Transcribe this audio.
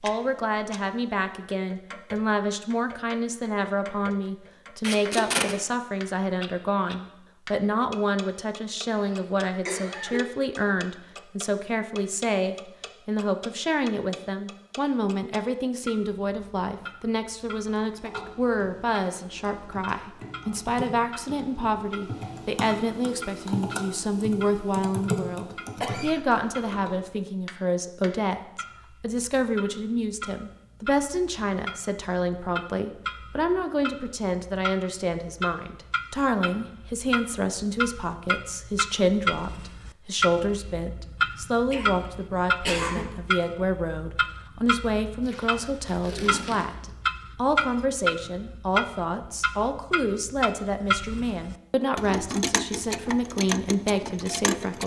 All were glad to have me back again, and lavished more kindness than ever upon me, to make up for the sufferings I had undergone. But not one would touch a shilling of what I had so cheerfully earned and so carefully saved, in the hope of sharing it with them. One moment everything seemed devoid of life, the next there was an unexpected whir, buzz, and sharp cry. In spite of accident and poverty, they evidently expected him to do something worthwhile in the world. He had got into the habit of thinking of her as Odette, a discovery which had amused him. "The best in China," said Tarling promptly, "but I'm not going to pretend that I understand his mind." Tarling, his hands thrust into his pockets, his chin dropped, his shoulders bent, slowly walked the broad pavement of the Edgware Road on his way from the girls' hotel to his flat. All conversation, all thoughts, all clues led to that mystery man. He would not rest until she sent for McLean and begged him to save Freckles.